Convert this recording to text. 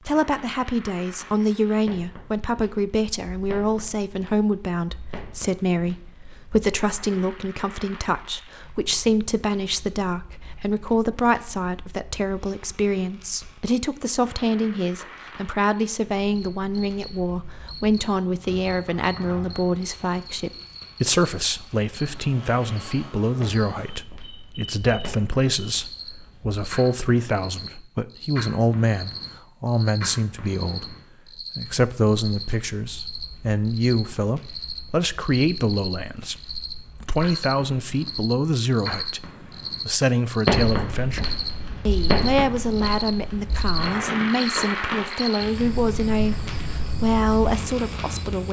Tell about the happy days on the Urania when Papa grew better and we were all safe and homeward bound," said Mary, with a trusting look and comforting touch which seemed to banish the dark and recall the bright side of that terrible experience. And he took the soft hand in his, and proudly surveying the one ring it wore, went on with the air of an admiral aboard his flagship. Its surface lay 15,000 feet below the zero height. Its depth, in places, was a full 3,000. But he was an old man. All men seem to be old, except those in the pictures. And you, Philip, let us create the lowlands. 20,000 feet below the zero height. The setting for a tale of adventure. There was a lad I met in the cars, and Mason, a poor fellow who was in a sort of hospital